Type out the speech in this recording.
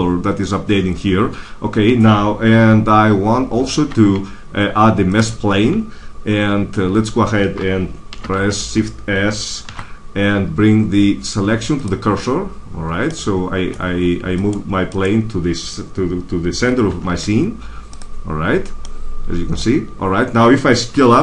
that is updating here. Okay, now, and I want also to add the mesh plane, and let's go ahead and press Shift S and bring the selection to the cursor. All right, so I move my plane to this to the center of my scene. All right, as you can see. All right, now if I scale up